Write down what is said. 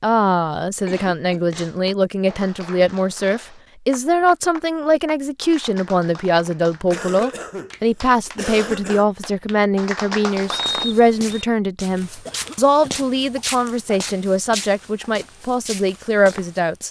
"Ah," said the Count negligently, looking attentively at Morcerf. "Is there not something like an execution upon the Piazza del Popolo?" And he passed the paper to the officer commanding the carbineers, who read and returned it to him, resolved to lead the conversation to a subject which might possibly clear up his doubts.